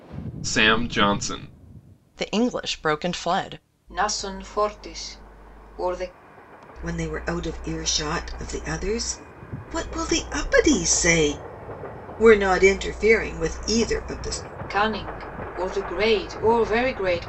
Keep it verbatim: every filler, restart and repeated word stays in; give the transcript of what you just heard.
Sam Johnson. The English broke and fled. Nasum fortis, or the... When they were out of earshot of the others, what will the Upedes say? We're not interfering with either of the... Cunning, or the great, or very great...